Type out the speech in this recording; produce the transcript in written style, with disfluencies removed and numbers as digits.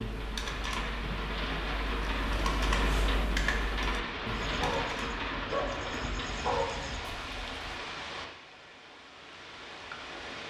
(no speech)